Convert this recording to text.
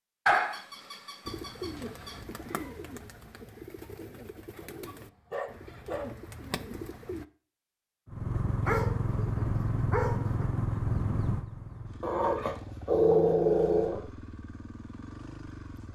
(no speech)